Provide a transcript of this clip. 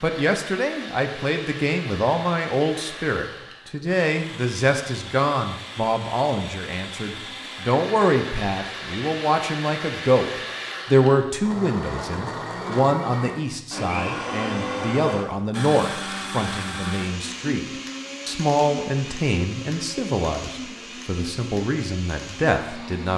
But yesterday, I played the game with all my old spirit. Today, the zest is gone, Bob Ollinger answered. Don't worry, Pat. We will watch him like a goat. There were 2 windows in it, one on the east side and the other on the north, fronting the main street. Small and tame and civilized, for the simple reason that death did not